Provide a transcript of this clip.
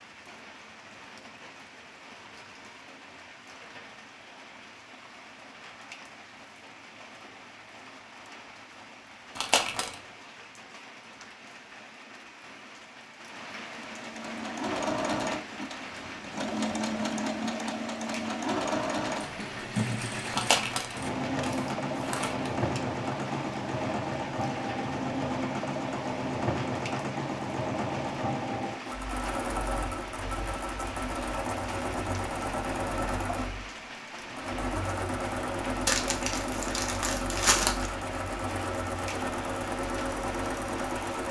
(no speech)